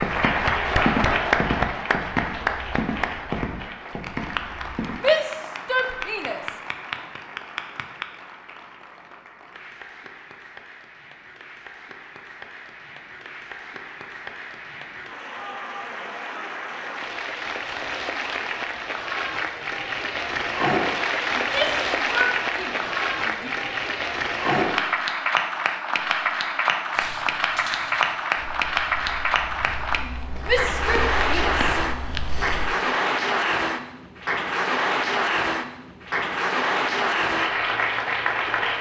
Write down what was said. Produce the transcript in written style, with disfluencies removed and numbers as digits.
Mr. Penis.